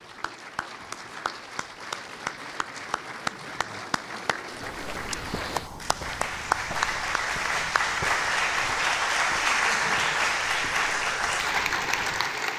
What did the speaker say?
(no speech)